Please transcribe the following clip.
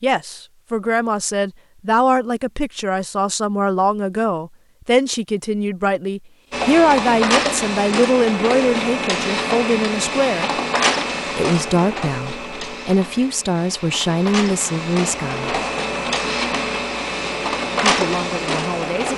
Yes, for Grandma said, "Thou art like a picture I saw somewhere long ago." Then she continued brightly, "Here are thy mitts and thy little embroidered handkerchief folded in a square." It was dark now, and a few stars were shining in the silvery sky. People longer than the holidays